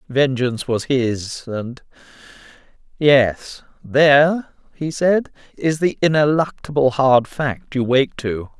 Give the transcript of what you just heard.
Vengeance was his, and... Yes, there, he said, is the ineluctable hard fact you wake to